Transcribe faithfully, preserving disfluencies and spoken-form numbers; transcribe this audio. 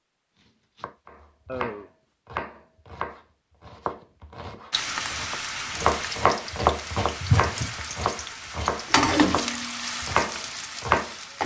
Oh,